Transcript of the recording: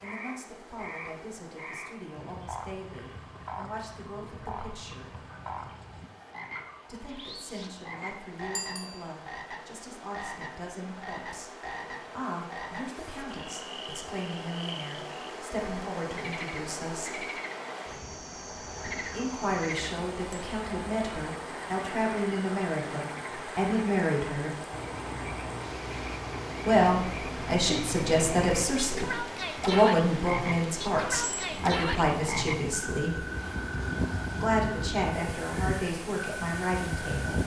In the months that followed, I visited the studio almost daily and watched the growth of the picture. To think that sin should have left for years in the blood, just as arsenic does in the corpse. Ah, here's the Countess, exclaimed the millionaire, stepping forward to introduce us. Inquiry showed that the Count had met her while traveling in America, and had married her. Well, I should suggest that it's Circe, the woman who broke men's hearts, I replied mischievously, glad of a chat after a hard day's work at my writing table.